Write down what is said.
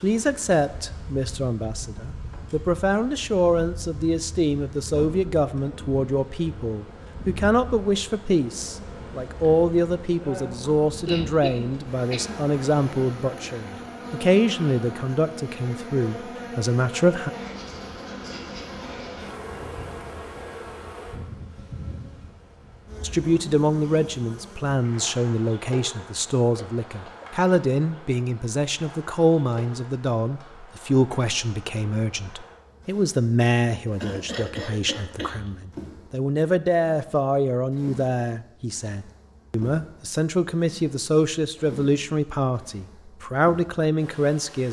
Please accept, Mr. Ambassador, the profound assurance of the esteem of the Soviet government toward your people, who cannot but wish for peace, like all the other peoples exhausted and drained by this unexampled butchery. Occasionally the conductor came through as a matter of distributed among the regiments plans showing the location of the stores of liquor. Kaledin being in possession of the coal mines of the Don, the fuel question became urgent. It was the mayor who had urged the occupation of the Kremlin. "They will never dare fire on you there," he said. The Central Committee of the Socialist Revolutionary Party, proudly claiming Kerensky as